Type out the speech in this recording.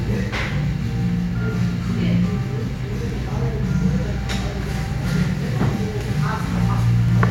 (no speech)